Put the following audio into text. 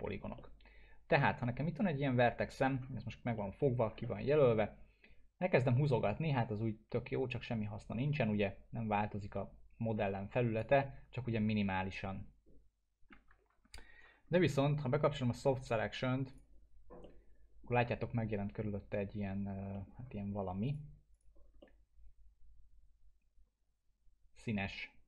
poligonok. Tehát, ha nekem itt van egy ilyen vertexem, ez most meg van fogva, ki van jelölve, elkezdem húzogatni, hát az úgy tök jó, csak semmi haszna nincsen, ugye nem változik a modellem felülete, csak ugye minimálisan. De viszont, ha bekapcsolom a Soft Selection-t, akkor látjátok, megjelent körülötte egy ilyen, hát ilyen valami. Színes